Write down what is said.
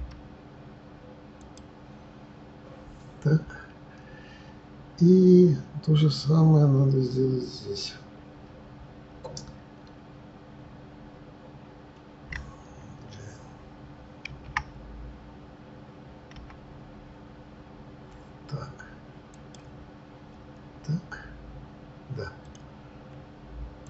Так. И то же самое надо сделать здесь. Так. Так. Да.